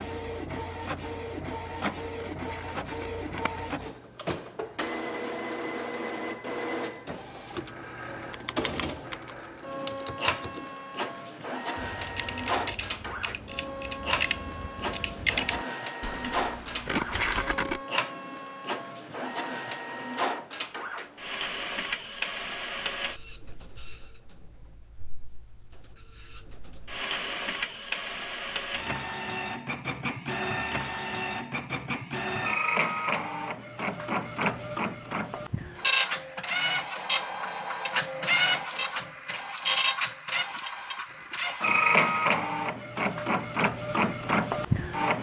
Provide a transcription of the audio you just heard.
(no speech)